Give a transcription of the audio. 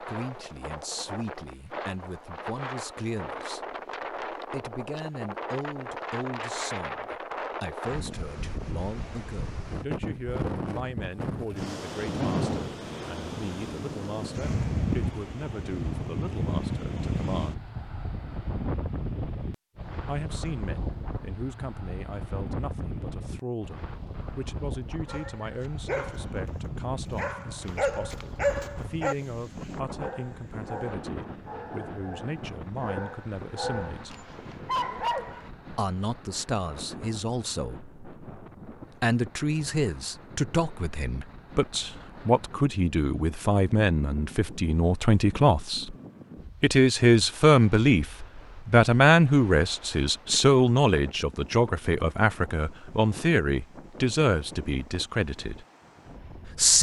quaintly and sweetly and with wondrous clearness. It began an old song I first heard long ago. Don't you hear my men call you the Great Master, and me the Little Master? It would never do for the Little Master to command. I have seen men in whose company I felt nothing but a thraldom, which it was a duty to my own self-respect to cast off as soon as possible, a feeling of utter incompatibility with whose nature mine could never assimilate. Are not the stars his also, and the trees his, to talk with him? But what could he do with 5 men and 15 or 20 cloths? It is his firm belief that a man who rests his sole knowledge of the geography of Africa on theory deserves to be discredited.